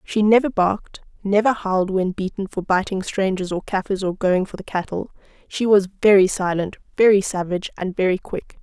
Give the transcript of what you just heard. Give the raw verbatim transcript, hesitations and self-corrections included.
She never barked, never howled when beaten for biting strangers or Kaffirs or going for the cattle. She was very silent, very savage, and very quick.